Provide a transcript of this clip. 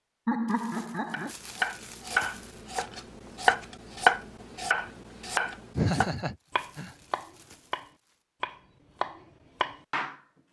(no speech)